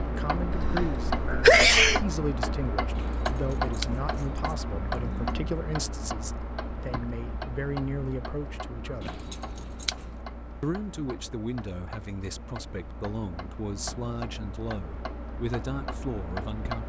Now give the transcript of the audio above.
Common degrees are easily distinguished, though it is not impossible, but in particular instances they may very nearly approach to each other. The room to which the window having this prospect belonged was large and low, with a dark floor of uncarpeted